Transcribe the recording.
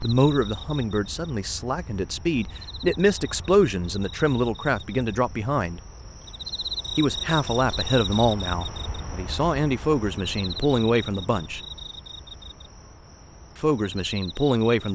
The motor of the Hummingbird suddenly slackened its speed. It missed explosions, and the trim little craft began to drop behind. He was half a lap ahead of them all now, but he saw Andy Foger's machine pulling away from the bunch.